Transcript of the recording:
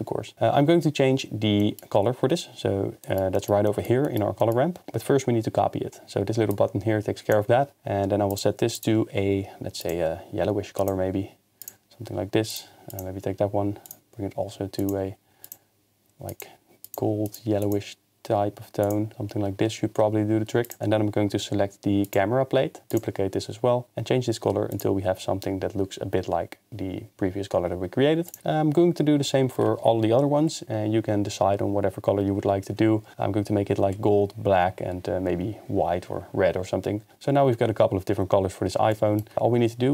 of course. I'm going to change the color for this. So that's right over here in our color ramp. But first we need to copy it. So this little button here takes care of that. And then I will set this to a, let's say a yellowish color maybe. Something like this. Maybe take that one. Bring it also to a like gold yellowish type of tone. Something like this should probably do the trick. And then I'm going to select the camera plate, duplicate this as well, and change this color until we have something that looks a bit like the previous color that we created. I'm going to do the same for all the other ones, and you can decide on whatever color you would like to do. I'm going to make it like gold, black, and maybe white or red or something. So now we've got a couple of different colors for this iPhone. All we need to do